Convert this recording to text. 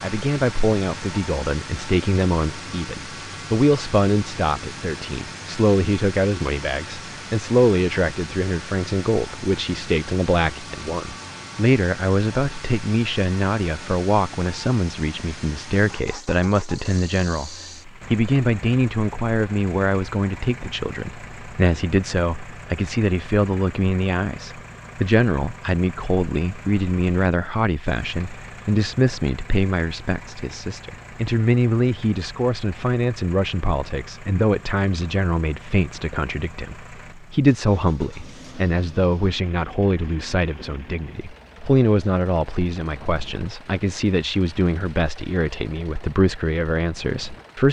I began by pulling out 50 gulden and staking them on even. The wheel spun and stopped at 13. Slowly he took out his money bags, and slowly attracted 300 francs in gold, which he staked on the black and won. Later, I was about to take Misha and Nadia for a walk when a summons reached me from the staircase that I must attend the general. He began by deigning to inquire of me where I was going to take the children, and as he did so, I could see that he failed to look me in the eyes. The general eyed me coldly, greeted me in rather haughty fashion, and dismissed me to pay my respects to his sister. Interminably, he discoursed on finance and Russian politics, and though at times the general made feints to contradict him, he did so humbly, and as though wishing not wholly to lose sight of his own dignity. Polina was not at all pleased at my questions. I could see that she was doing her best to irritate me with the brusquerie of her answers. First